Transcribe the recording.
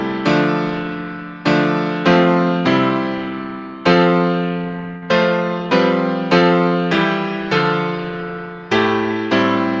(no speech)